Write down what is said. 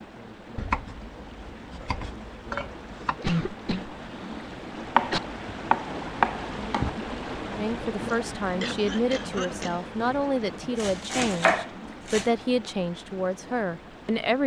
For the first time, she admitted to herself not only that Tito had changed, but that he had changed towards her. And